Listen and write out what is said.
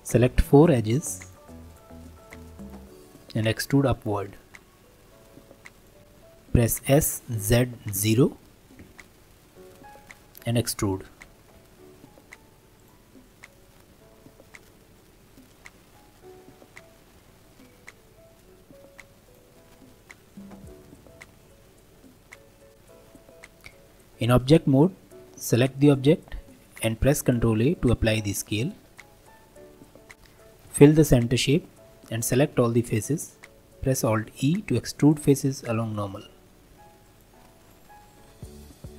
Select 4 edges and extrude upward. Press SZ0 and extrude. In object mode, select the object and press Ctrl A to apply the scale. Fill the center shape and select all the faces. Press Alt E to extrude faces along normal.